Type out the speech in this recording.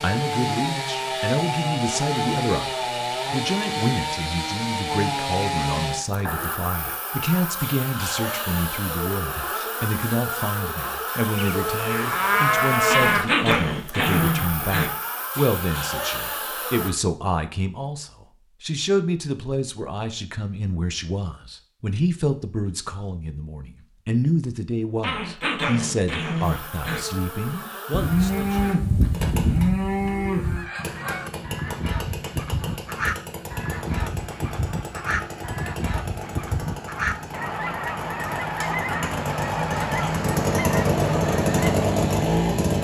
I'm a good leech, and I will give you the sight of the other eye." The giant went, and he drew the great cauldron on the side of the fire. The cats began to search for me through the wood, and they could not find me. And when they were tired, each one said to the other that they would turn back. "Well then," said she, "it was so I came also." She showed me to the place where I should come in where she was. When he felt the birds calling in the morning, and knew that the day was, he said, "Art thou sleeping?" "Once," said she.